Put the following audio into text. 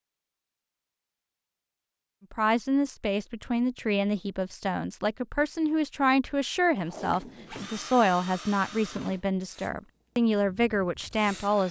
Comprised in the space between the tree and the heap of stones, like a person who is trying to assure himself that the soil has not recently been disturbed. The singular vigor which stamped all